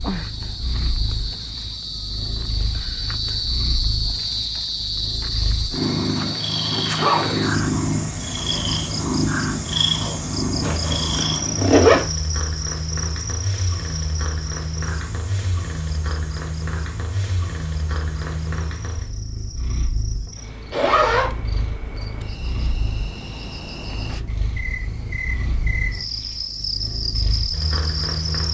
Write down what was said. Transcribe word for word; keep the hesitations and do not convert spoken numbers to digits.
(no speech)